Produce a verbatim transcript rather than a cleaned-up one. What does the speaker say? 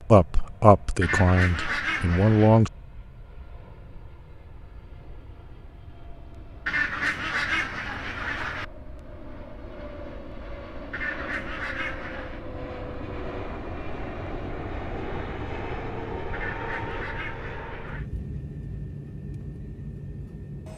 Up, up they climbed in one long